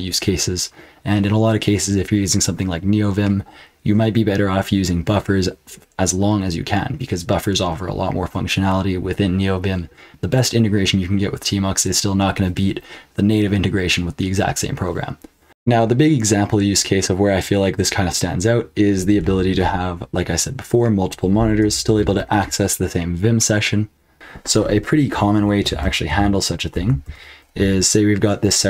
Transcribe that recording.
use cases. And in a lot of cases, if you're using something like NeoVim, you might be better off using buffers as long as you can, because buffers offer a lot more functionality within NeoVim. The best integration you can get with Tmux is still not going to beat the native integration with the exact same program. Now, the big example use case of where I feel like this kind of stands out is the ability to have, like I said before, multiple monitors still able to access the same Vim session. So a pretty common way to actually handle such a thing is, say we've got this